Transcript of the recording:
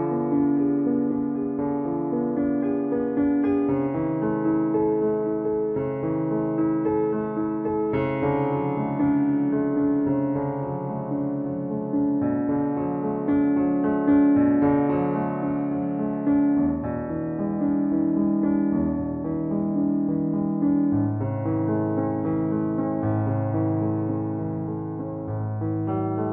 (no speech)